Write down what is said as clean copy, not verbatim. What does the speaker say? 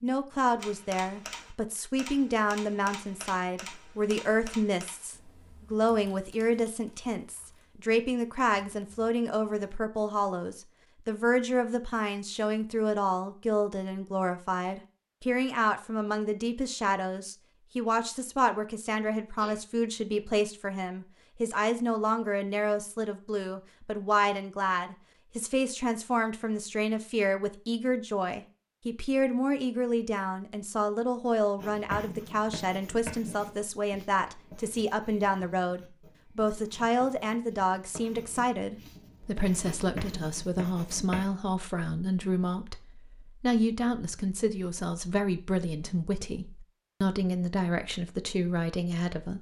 No cloud was there, but sweeping down the mountainside were the earth mists, glowing with iridescent tints, draping the crags and floating over the purple hollows, the verdure of the pines showing through it all, gilded and glorified. Peering out from among the deepest shadows, he watched the spot where Cassandra had promised food should be placed for him, his eyes no longer a narrow slit of blue, but wide and glad, his face transformed from the strain of fear with eager joy. He peered more eagerly down and saw little Hoyle run out of the cowshed and twist himself this way and that to see up and down the road. Both the child and the dog seemed excited. The princess looked at us with a half-smile, half-frown, and remarked, "Now you doubtless consider yourselves very brilliant and witty," nodding in the direction of the two riding ahead of us.